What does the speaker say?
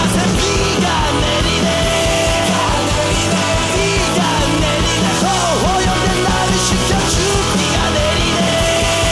(no speech)